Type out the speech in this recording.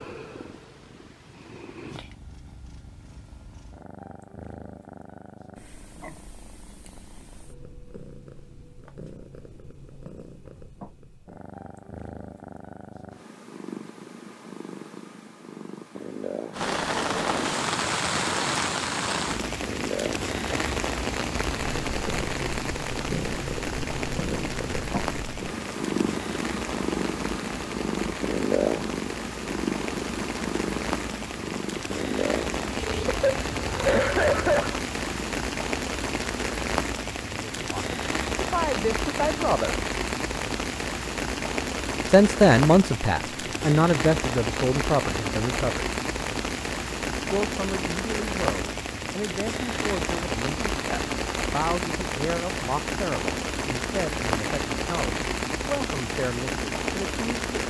Since then, months have passed, and not a vestige of the stolen property has been recovered. Squirrel summers immediately rose, and advancing towards her with limping steps, bowed with an air of mock ceremony, and said in an affected tone, "Welcome, fair mistress, to the Queen's Gate.